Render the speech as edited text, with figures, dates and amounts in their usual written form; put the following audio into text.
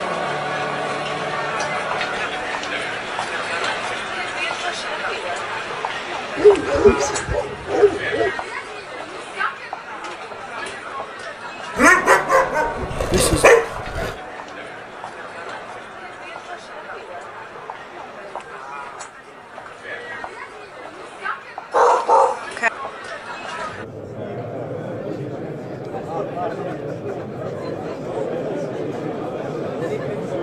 (no speech)